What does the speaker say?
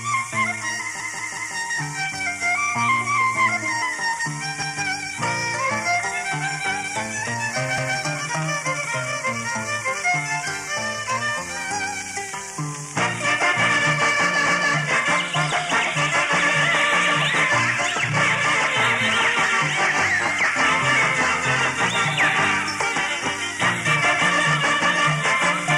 (no speech)